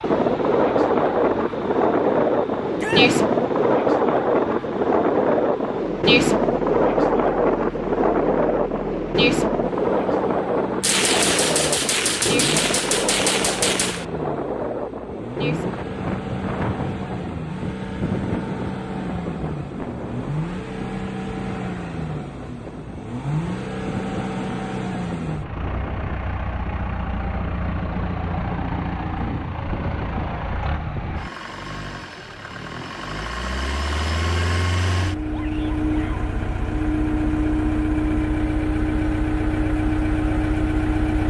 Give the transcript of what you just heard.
(no speech)